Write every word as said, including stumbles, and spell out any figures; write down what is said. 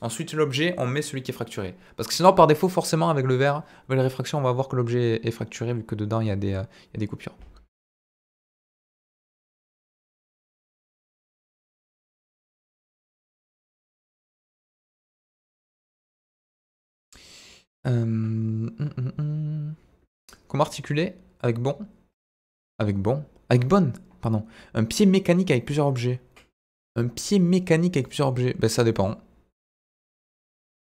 Ensuite, l'objet, on met celui qui est fracturé. Parce que sinon, par défaut, forcément, avec le vert, avec la réfraction, on va voir que l'objet est fracturé vu que dedans, il y a des, euh, il y a des coupures. Euh, hum, hum, hum. Comment articuler avec bon Avec bon Avec bonne, pardon. Un pied mécanique avec plusieurs objets. Un pied mécanique avec plusieurs objets. Ben ça dépend.